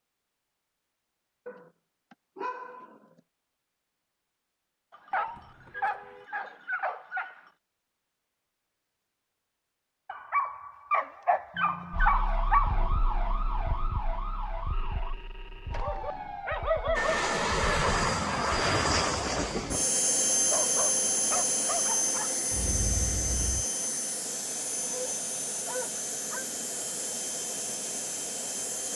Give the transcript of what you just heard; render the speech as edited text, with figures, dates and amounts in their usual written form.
(no speech)